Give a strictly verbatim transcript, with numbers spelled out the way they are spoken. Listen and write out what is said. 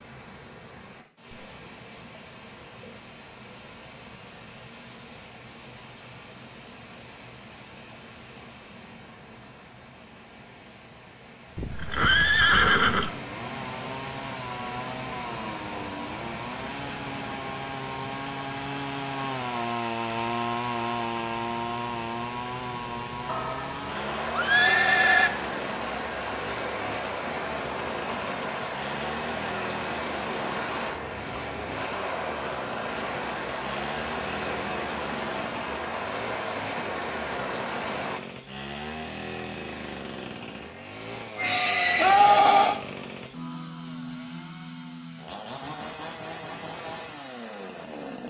(no speech)